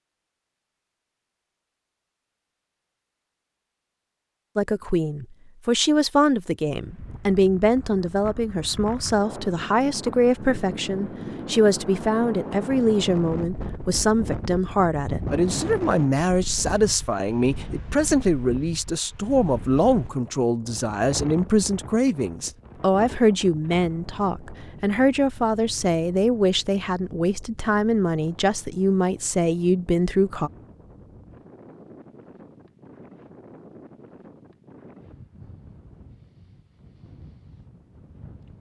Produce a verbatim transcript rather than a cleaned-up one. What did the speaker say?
like a queen, for she was fond of the game, and being bent on developing her small self to the highest degree of perfection, she was to be found at every leisure moment with some victim hard at it. But instead of my marriage satisfying me, it presently released a storm of long-controlled desires and imprisoned cravings. Oh, I've heard you men talk, and heard your father say they wish they hadn't wasted time and money just that you might say you'd been through college.